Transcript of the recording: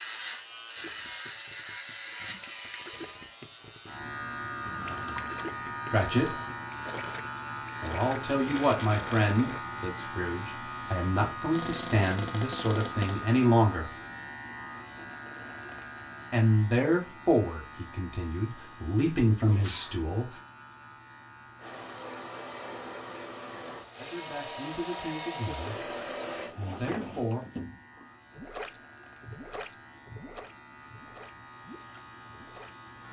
Cratchit? Well, I'll tell you what, my friend, said Scrooge. I am not going to stand this sort of thing any longer. And therefore, he continued, leaping from his stool, back into the tank again, and therefore...